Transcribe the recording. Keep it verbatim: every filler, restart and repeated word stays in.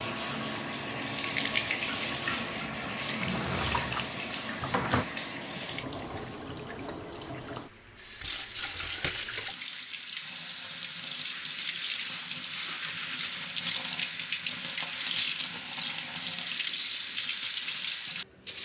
(no speech)